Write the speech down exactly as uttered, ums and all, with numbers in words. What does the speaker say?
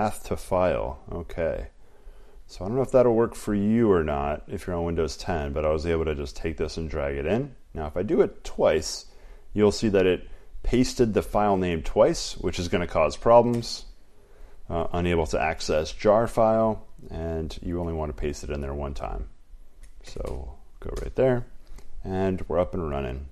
path to file. Okay. So I don't know if that'll work for you or not if you're on Windows ten, but I was able to just take this and drag it in. Now if I do it twice, you'll see that it pasted the file name twice, which is going to cause problems. Uh, unable to access jar file, and you only want to paste it in there one time. So go right there, and we're up and running.